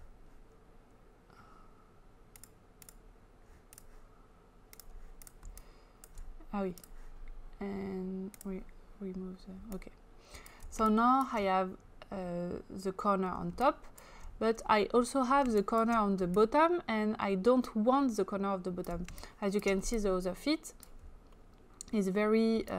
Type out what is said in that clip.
Ah oui, and remove the, okay. So now I have the corner on top, but I also have the corner on the bottom, and I don't want the corner of the bottom. As you can see, the other fit is very